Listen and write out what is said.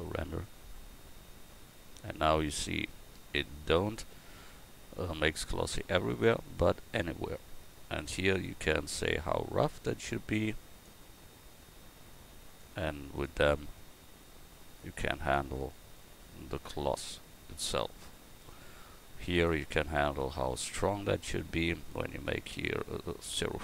render. And now you see it don't makes glossy everywhere but anywhere. And here you can say how rough that should be, and with them you can handle the gloss itself. Here you can handle how strong that should be when you make here 0